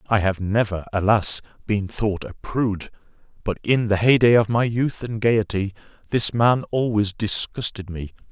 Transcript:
I have never, alas, been thought a prude, but in the heyday of my youth and gaiety this man always disgusted me.